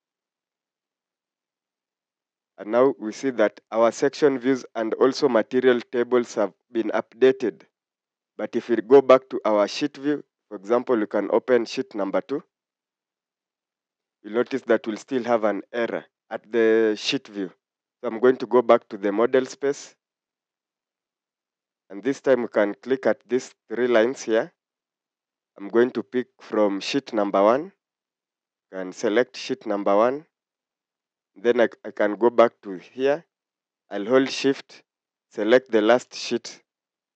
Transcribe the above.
And now we see that our section views and also material tables have been updated. But if we go back to our sheet view, for example, you can open sheet number 2. You'll notice that we'll still have an error at the sheet view. So I'm going to go back to the model space. And this time we can click at these 3 lines here. I'm going to pick from sheet number 1 and select sheet number 1. Then I can go back to here. I'll hold shift, select the last sheet